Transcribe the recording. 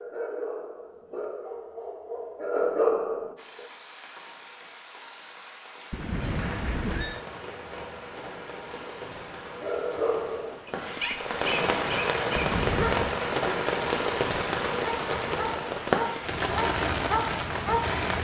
(no speech)